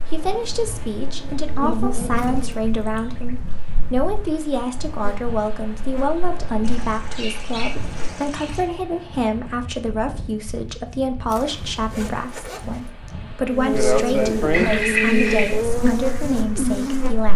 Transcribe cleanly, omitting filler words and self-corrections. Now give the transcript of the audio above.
He finished his speech, and an awful silence reigned around him. No enthusiastic ardor welcomed the well-loved Undie back to his club, and comforted him after the rough usage of the unpolished Schappenbrass, but went straight to the place on the dais under her namesake, the lamp.